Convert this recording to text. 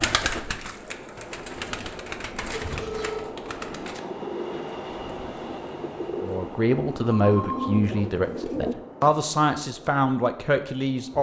More agreeable to the mode which usually directs at bed. Other sciences found, like Hercules,